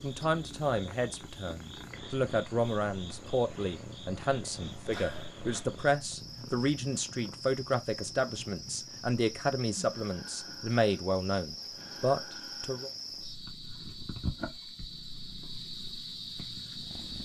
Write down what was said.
From time to time heads returned to look at Romoran's portly and handsome figure, which the press, the Regent Street photographic establishments, and the Academy supplements had made well known. But to